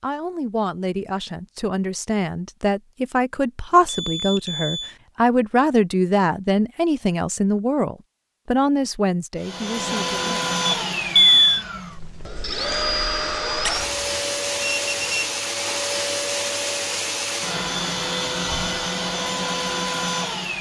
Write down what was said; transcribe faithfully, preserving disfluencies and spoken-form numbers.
I only want Lady Ushant to understand that if I could possibly go to her, I would rather do that than anything else in the world. But on this Wednesday he received a